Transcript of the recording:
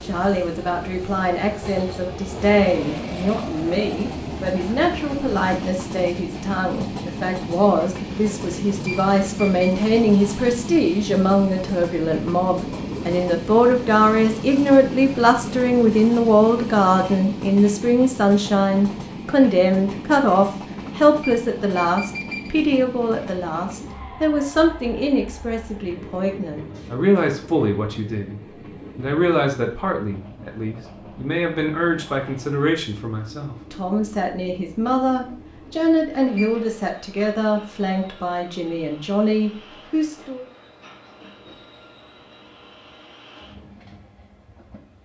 Charlie was about to reply in accents of disdain. Not me! But his natural politeness stayed his tongue. The fact was that this was his device for maintaining his prestige among the turbulent mob. And in the thought of Darius ignorantly blustering within the walled garden, in the spring sunshine, condemned, cut off, helpless at the last, pitiable at the last, there was something inexpressibly poignant. I realize fully what you did. And I realize that partly, at least, you may have been urged by consideration for myself. Tom sat near his mother. Janet and Hilda sat together, flanked by Jimmy and Johnny, who stood...